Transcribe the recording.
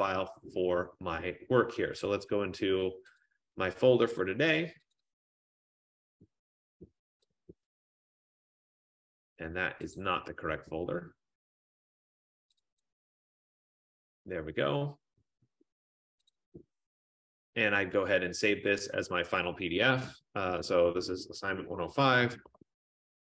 file for my work here. So let's go into my folder for today. And that is not the correct folder. There we go. And I go ahead and save this as my final PDF. So this is assignment 105.